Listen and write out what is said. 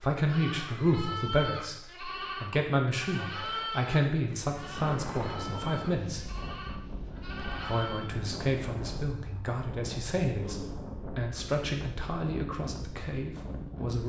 If I can reach the roof of the barracks and get my machine, I can be in Satan's quarters in 5 minutes. How am I to escape from this building, guarded as you say it is? And stretching entirely across the cave was a